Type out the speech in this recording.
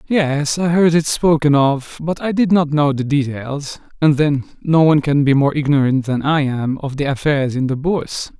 Yes, I heard it spoken of, but I did not know the details. And then, no one can be more ignorant than I am of the affairs in the Bourse.